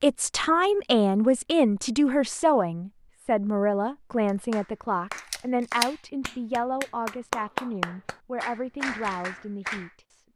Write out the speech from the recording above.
"It's time Anne was in to do her sewing," said Marilla, glancing at the clock, and then out into the yellow August afternoon where everything drowsed in the heat.